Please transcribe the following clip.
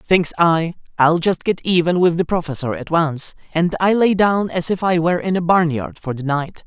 Thinks I'll just get even with the professor at once, and I lay down as if I were in a barnyard for the night.